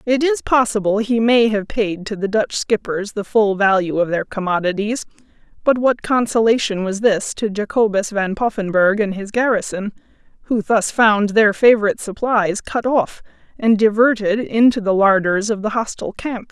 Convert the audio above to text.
It is possible he may have paid to the Dutch skippers the full value of their commodities, but what consolation was this to Jacobus van Poffenburgh and his garrison, who thus found their favorite supplies cut off and diverted into the larders of the hostile camp?